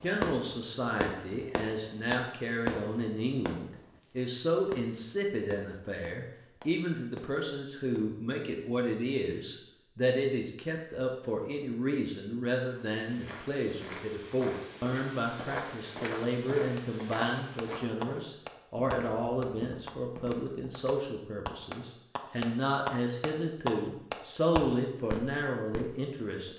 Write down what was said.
General society, as now carried on in England, is so insipid an affair, even to the persons who make it what it is, that it is kept up for any reason rather than the pleasure it affords. Learn by practice to labor and combine for generous, or at all events for public and social purposes, and not, as hitherto, solely for narrowly interested.